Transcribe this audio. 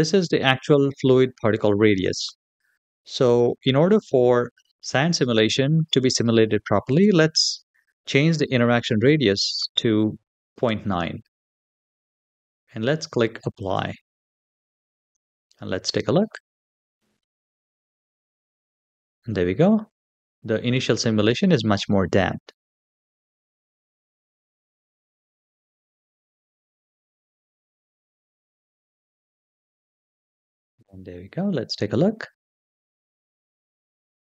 This is the actual fluid particle radius. So in order for sand simulation to be simulated properly, let's change the interaction radius to 0.9. And let's click apply. And let's take a look. And there we go. The initial simulation is much more damped. And there we go. Let's take a look.